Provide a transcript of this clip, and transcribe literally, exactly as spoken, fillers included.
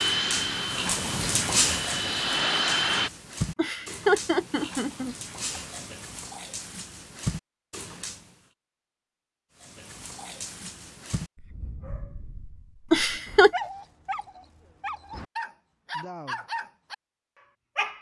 Down.